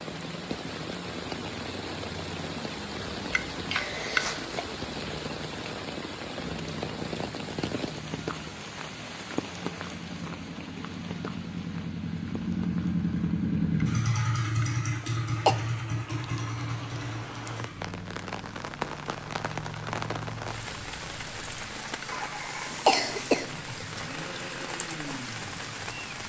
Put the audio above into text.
(no speech)